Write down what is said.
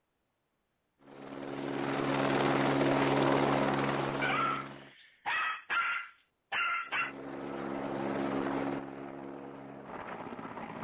(no speech)